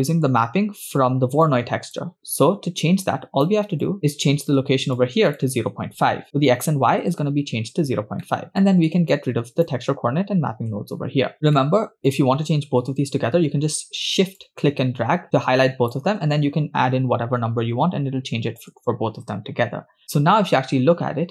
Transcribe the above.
using the mapping from the Voronoi texture. So to change that, all we have to do is change the location over here to 0.5. So the X and Y is going to be changed to 0.5. And then we can get rid of the texture coordinate and mapping nodes over here. Remember, if you want to change both of these together, you can just shift, click and drag to highlight both of them. And then you can add in whatever number you want and it'll change it for both of them together. So now if you actually look at it,